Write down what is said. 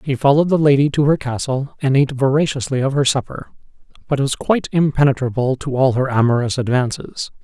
He followed the lady to her castle, and ate voraciously of her supper, but was quite impenetrable to all her amorous advances.